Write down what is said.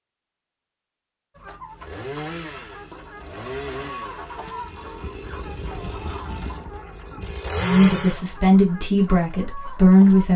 The suspended T-bracket burned without